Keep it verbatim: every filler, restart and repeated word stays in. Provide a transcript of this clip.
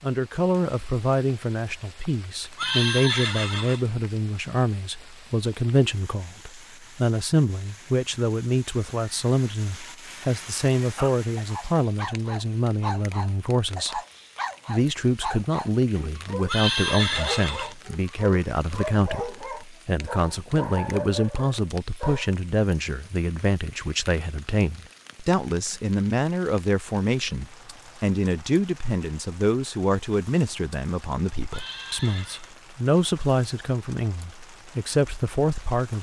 Under color of providing for national peace, endangered by the neighborhood of English armies, was a convention called, an assembly which, though it meets with less solemnity, has the same authority as a parliament in raising money and levying forces. These troops could not legally, without their own consent, be carried out of the county, and consequently it was impossible to push into Devonshire the advantage which they had obtained. Doubtless, in the manner of their formation, and in a due dependence of those who are to administer them upon the people. Six months. No supplies had come from England, except the fourth part of